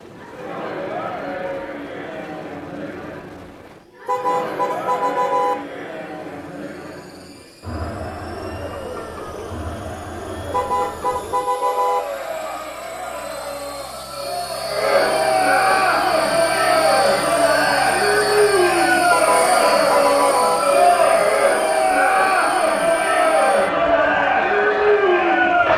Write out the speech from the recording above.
(no speech)